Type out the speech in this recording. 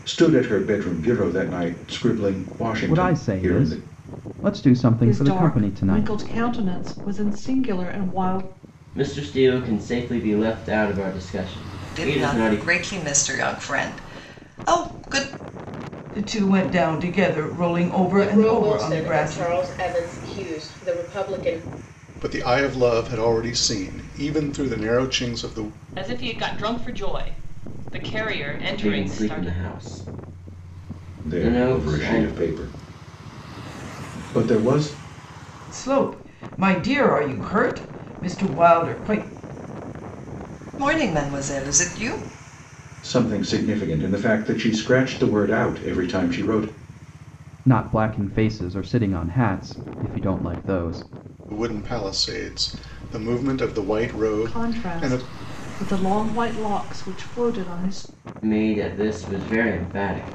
stood at her bedroom bureau that night, scribbling Washington. What I say is, let's do something for the company tonight. His dark, wrinkled countenance was in singular and wild. Mr. Steele can safely be left out of our discussion. Greatly missed her young friend. Oh, good. The two went down together, rolling over and over on the grass. Charles Evans Hughes, the Republican. But the eye of love had already seen, even through the narrow chinks of the... As if he had got drunk for joy. The carrier entering sleep in the house. There, over a sheet of paper. But there was... Slope, my dear, are you hurt? Mr. Wilder, quite... Morning, mademoiselle, is it you? Something significant in the fact that she scratched the word out every time she wrote it. Not blacking faces or sitting on hats, if you don't like those. The wooden palisades, the movement of the white robe... Contrast and with the long white locks which floated on his... Maid at this was very emphatic.